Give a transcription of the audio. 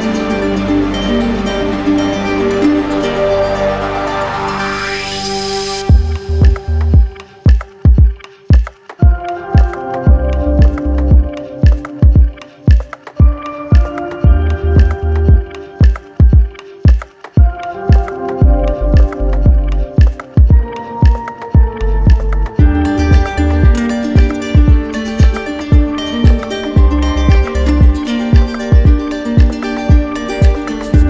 (no speech)